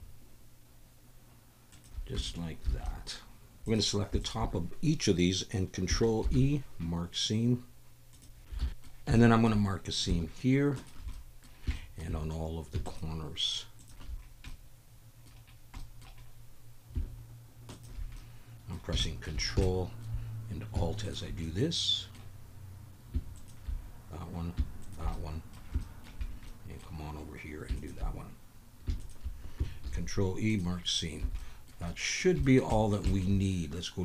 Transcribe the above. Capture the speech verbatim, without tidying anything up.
Just like that. We're going to select the top of each of these and Control E, mark seam. And then I'm going to mark a seam here and on all of the corners. I'm pressing Control and Alt as I do this. That one, that one, and come on over here and do that one. Control E, mark seam. That should be all that we need. Let's go